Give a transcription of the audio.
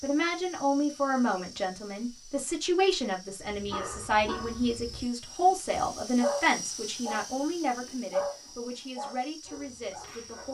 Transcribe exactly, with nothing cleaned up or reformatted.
But imagine only for a moment, gentlemen, the situation of this enemy of society when he is accused wholesale of an offense which he not only never committed, but which he is ready to resist with the whole